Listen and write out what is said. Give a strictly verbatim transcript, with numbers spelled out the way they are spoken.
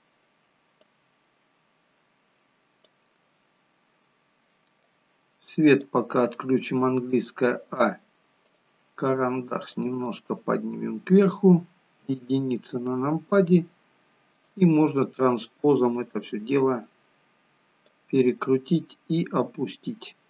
Свет пока отключим, английское А. Карандаш немножко поднимем кверху. Единица на нампаде. И можно транспозом это все дело перекрутить и опустить.